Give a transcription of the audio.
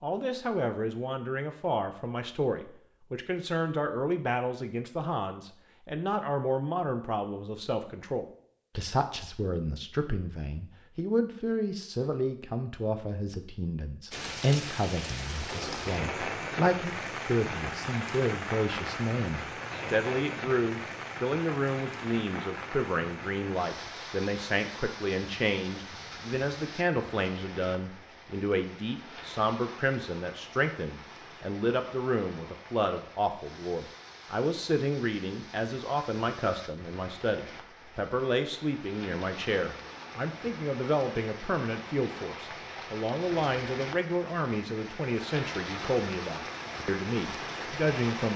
All this, however, is wandering afar from my story, which concerns our early battles against the Hans, and not our more modern problems of self-control. To such as were in the stripping vein, he would very civilly come to offer his attendance, and cover them with his cloak, like a courteous and very gracious man. Steadily it grew, filling the room with gleams of quivering green light. Then they sank quickly and changed, even as the candle flames had done, into a deep, somber crimson that strengthened and lit up the room with a flood of awful glory. I was sitting reading, as is often my custom, in my study. Pepper lay sleeping near my chair. I'm thinking of developing a permanent field force, along the lines of the regular armies of the 20th century you told me about. Dear to me, judging from